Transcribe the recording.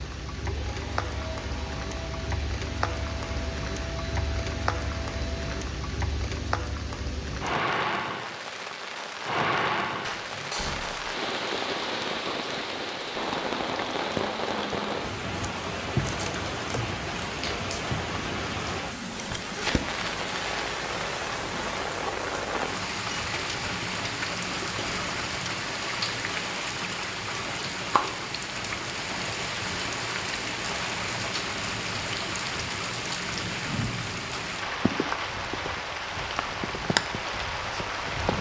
(no speech)